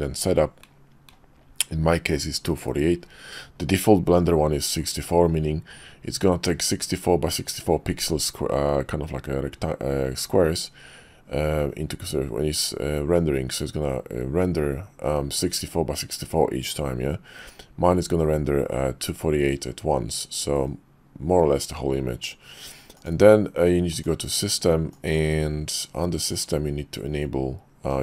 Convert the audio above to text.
then setup. In my case it's 248. The default Blender one is 64, meaning it's gonna take 64 by 64 pixels, kind of like a squares, into when it's rendering. So it's gonna render 64 by 64 each time. Yeah, mine is gonna render 248 at once, so more or less the whole image. And then you need to go to System, and under System you need to enable